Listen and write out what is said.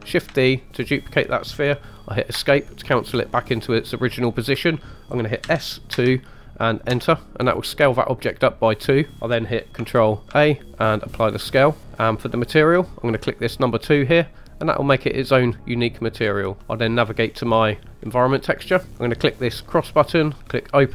Shift D to duplicate that sphere. I'll hit escape to cancel it back into its original position. I'm going to hit S2 and enter, and that will scale that object up by 2. I'll then hit Control A and apply the scale. And for the material, I'm going to click this number 2 here, and that will make it its own unique material. I'll then navigate to my environment texture. I'm going to click this cross button, click open